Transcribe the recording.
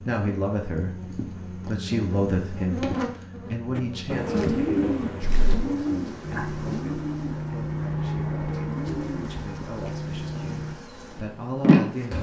Now he loveth her, but she loatheth him. And when he chanced to take a look from Both cried she aloud, each with, oh, auspicious king, that Allah and the